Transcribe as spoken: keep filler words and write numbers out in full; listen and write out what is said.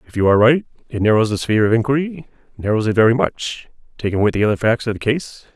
If you are right, it narrows the sphere of inquiry, narrows it very much. Taken with the other facts of the case,